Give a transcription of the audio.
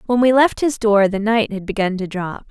When we left his door, the night had begun to drop.